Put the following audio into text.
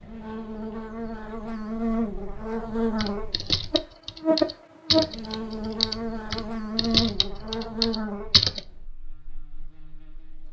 (no speech)